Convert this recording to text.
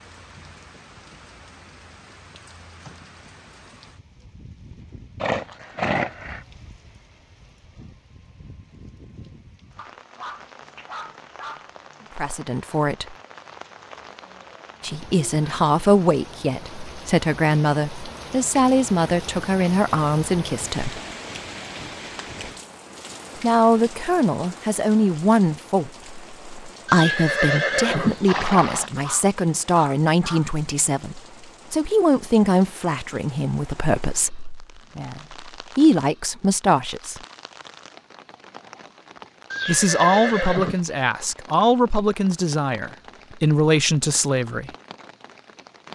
Precedent for it. "She isn't half awake yet," said her grandmother, as Sally's mother took her in her arms and kissed her. Now, the Colonel has only one fault. I have been definitely promised my second star in 1927, so he won't think I'm flattering him with a purpose. He likes moustaches. This is all Republicans ask, all Republicans desire, in relation to slavery.